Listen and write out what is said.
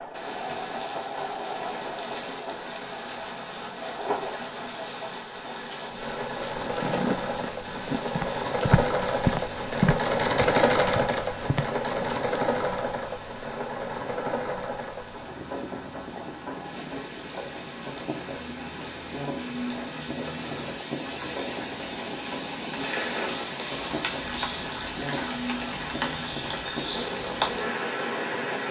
(no speech)